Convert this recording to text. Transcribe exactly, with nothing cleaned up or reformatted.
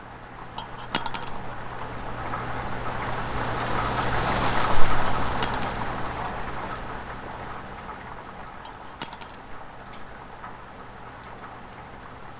(no speech)